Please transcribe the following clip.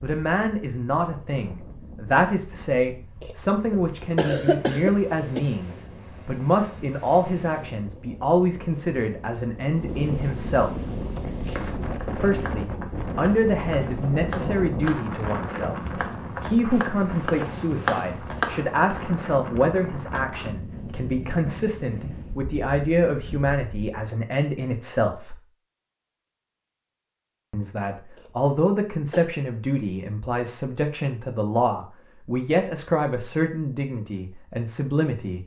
But a man is not a thing, that is to say, something which can be used merely as means, but must in all his actions be always considered as an end in himself. Firstly, under the head of necessary duty to oneself, he who contemplates suicide should ask himself whether his action can be consistent with the idea of humanity as an end in itself. Means that, although the conception of duty implies subjection to the law, we yet ascribe a certain dignity and sublimity